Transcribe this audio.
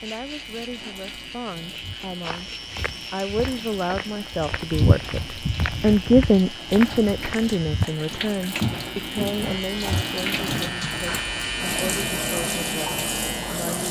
and I was ready to respond, almost. I would have allowed myself to be worshipped, and given infinite tenderness in return, became a no more stranger to his taste, in order to show his love,